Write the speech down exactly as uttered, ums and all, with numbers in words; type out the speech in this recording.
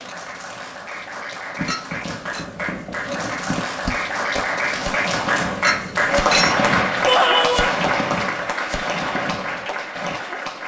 (no speech)